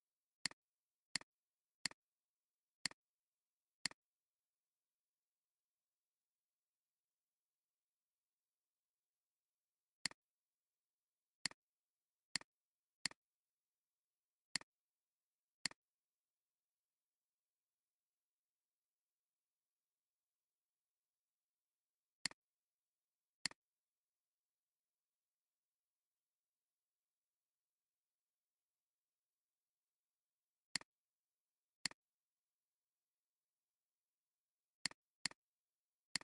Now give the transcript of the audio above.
(no speech)